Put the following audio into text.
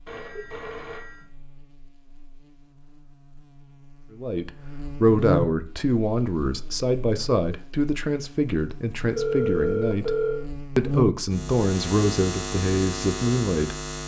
Light rode our two wanderers side by side through the transfigured and transfiguring night. Vivid oaks and thorns rose out of the haze of moonlight.